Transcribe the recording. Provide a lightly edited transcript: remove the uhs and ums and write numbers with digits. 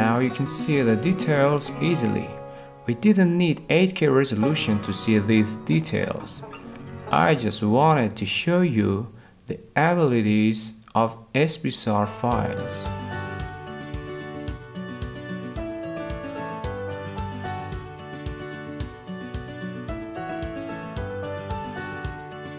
Now you can see the details easily. We didn't need 8K resolution to see these details. I just wanted to show you the abilities of SBSAR files.